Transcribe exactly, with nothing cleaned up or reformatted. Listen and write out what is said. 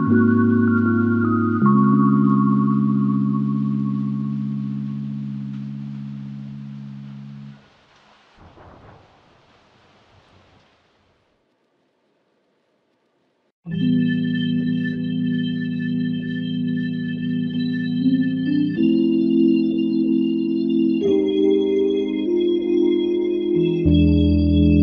(no speech)